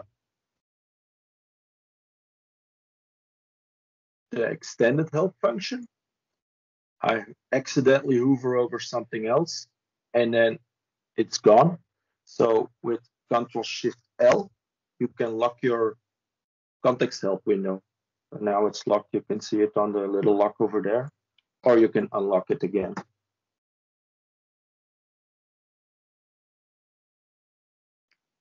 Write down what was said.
the extended help function. I accidentally hover over something else, and then it's gone. So with Ctrl-Shift-L, you can lock your context help window. And now it's locked. You can see it on the little lock over there, or you can unlock it again.